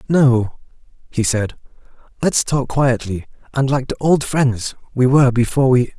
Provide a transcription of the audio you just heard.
"No," he said. "Let's talk quietly, and like the old friends we were before we—"